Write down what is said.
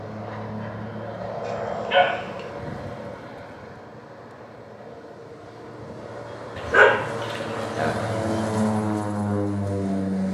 (no speech)